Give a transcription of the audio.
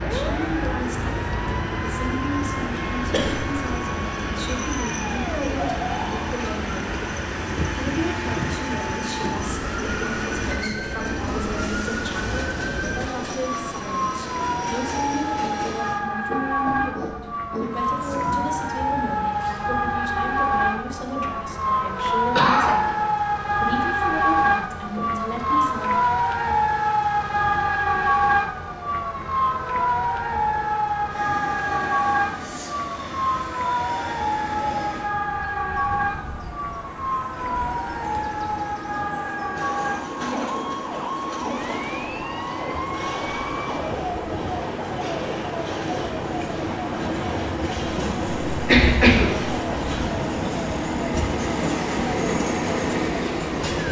Shaping India's identity, the ceremonies sometimes emphasize shaping an inherent political reality. India traditionally shares political systems from thousands of channels that reflect silence. Recently, the idea of matrimonial vote, to the ceremony, equality, time to wear summer dress, or extra in assembly. Legal freedom fades under intellectually ceremony.